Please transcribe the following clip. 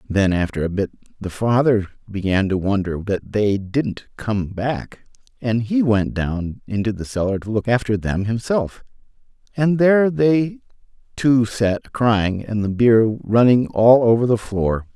Then after a bit, the father began to wonder that they didn't come back, and he went down into the cellar to look after them himself. And there they two sat crying, and the beer running all over the floor.